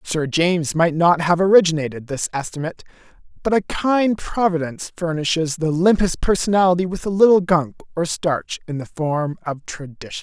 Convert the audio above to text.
Sir James might not have originated this estimate, but a kind providence furnishes the limpest personality with a little gunk or starch in the form of tradition.